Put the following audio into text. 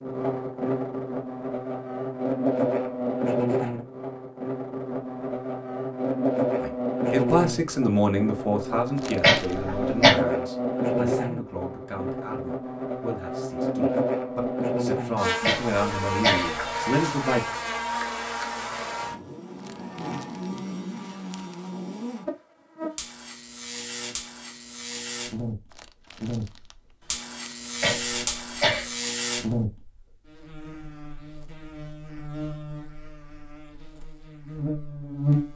It was 6 in the morning the 4,000th year after the modern times. By 7 o'clock, Count Albert will have ceased to live. Said Franz, looking around him uneasily. So then it was like,